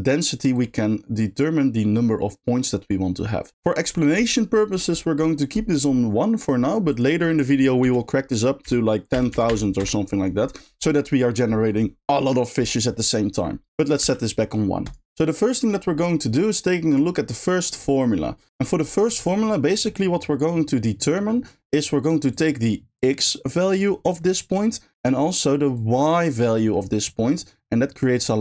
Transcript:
density, we can determine the number of points that we want to have. For explanation purposes, we're going to keep this on 1 for now, but later in the video we will crack this up to like 10,000 or something like that, so that we are generating a lot of fishes at the same time. But let's set this back on 1. So the first thing that we're going to do is taking a look at the first formula. And for the first formula, basically what we're going to determine is we're going to take the x value of this point and also the y value of this point. And that creates a